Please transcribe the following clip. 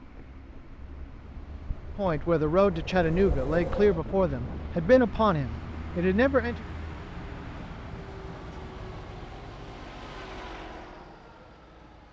point where the road to Chattanooga lay clear before them had been upon him. It had never entered